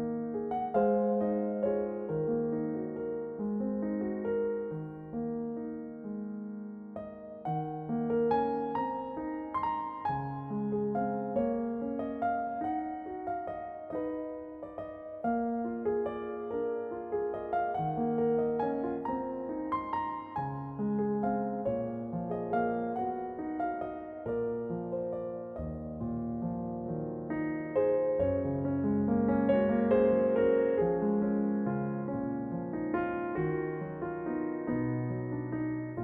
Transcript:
(no speech)